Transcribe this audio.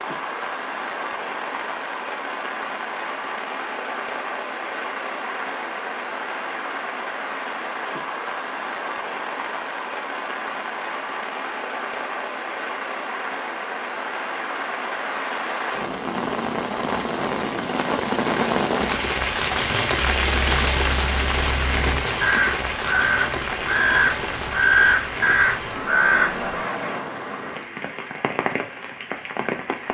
(no speech)